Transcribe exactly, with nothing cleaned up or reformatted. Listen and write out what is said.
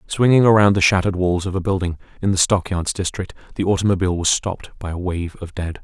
Swinging around the shattered walls of a building in the Stockyards district, the automobile was stopped by a wave of dead.